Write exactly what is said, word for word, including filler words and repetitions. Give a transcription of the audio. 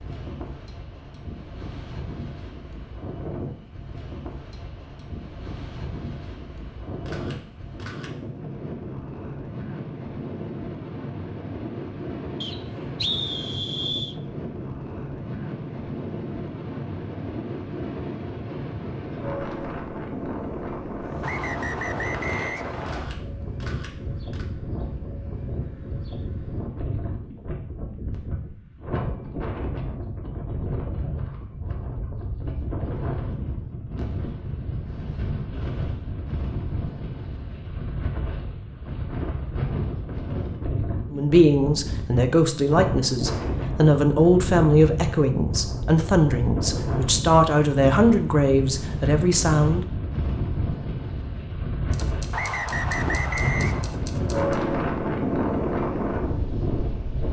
Beings and their ghostly likenesses, than of an old family of echoings and thunderings which start out of their hundred graves at every sound,